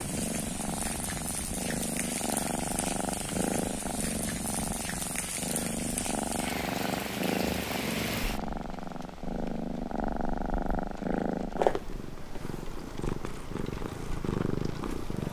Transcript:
(no speech)